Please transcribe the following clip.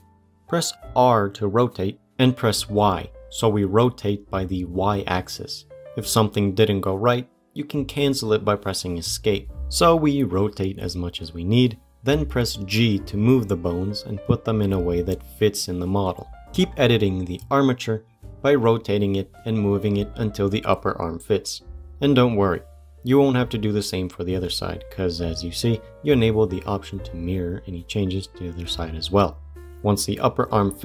Press R to rotate and press Y, so we rotate by the Y axis. If something didn't go right, you can cancel it by pressing Escape. So we rotate as much as we need, then press G to move the bones and put them in a way that fits in the model. Keep editing the armature by rotating it and moving it until the upper arm fits. And don't worry, you won't have to do the same for the other side, because as you see, you enable the option to mirror any changes to the other side as well. Once the upper arm